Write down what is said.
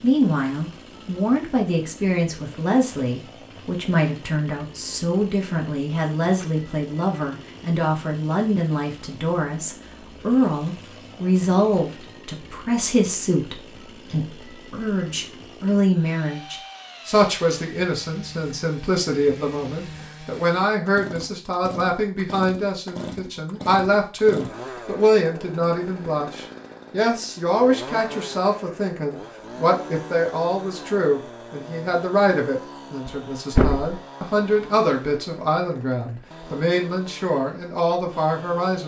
Meanwhile, warned by the experience with Leslie, which might have turned out so differently had Leslie played lover and offered London life to Doris, Earle resolved to press his suit and urge early marriage. Such was the innocence and simplicity of the moment that when I heard Mrs. Todd laughing behind us in the kitchen, I laughed too, but William did not even blush. Yes, you always catch yourself a-thinking, what if they all was true, and he had the right of it, answered Mrs. Todd. 100 other bits of island ground, the mainland shore, and all the far horizon